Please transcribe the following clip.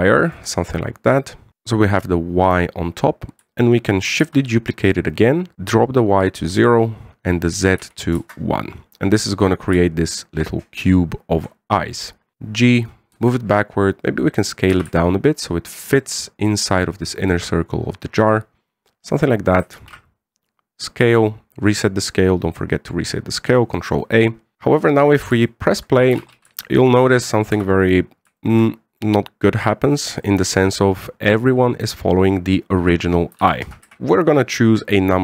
higher, something like that. So we have the Y on top, and we can shift deduplicate it again, drop the Y to 0 and the Z to 1. And this is going to create this little cube of eyes. G, move it backward. Maybe we can scale it down a bit so it fits inside of this inner circle of the jar. Something like that. Scale, reset the scale. Don't forget to reset the scale, Control A. However, now if we press play, you'll notice something very not good happens, in the sense of everyone is following the original eye. We're going to choose a number